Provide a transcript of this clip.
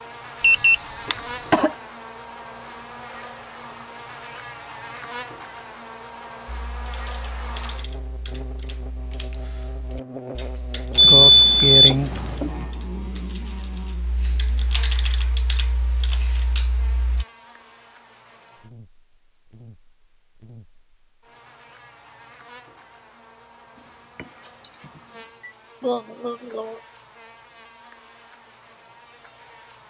Kok piring